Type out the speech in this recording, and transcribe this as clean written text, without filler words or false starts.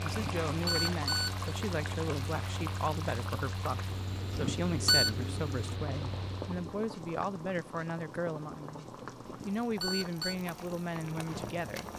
Mrs. Joe knew what he meant, but she liked her little black sheep all the better for her pluck, so she only said in her soberest way, "And the boys would be all the better for another girl among them. You know we believe in bringing up little men and women together,